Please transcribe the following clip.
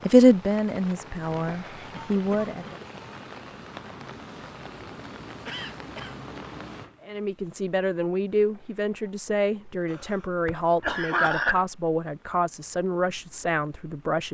If it had been in his power, he would at the enemy can see better than we do, he ventured to say, during a temporary halt to make out if possible what had caused the sudden rush of sound through the brushes.